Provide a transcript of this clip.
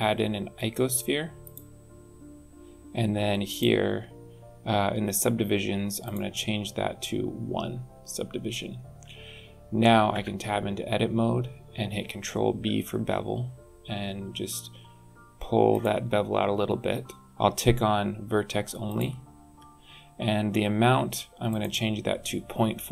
add in an icosphere. And then here in the subdivisions, I'm going to change that to 1 subdivision. Now I can tab into edit mode and hit Control B for bevel and just pull that bevel out a little bit. I'll tick on vertex only, and the amount, I'm going to change that to 0.4.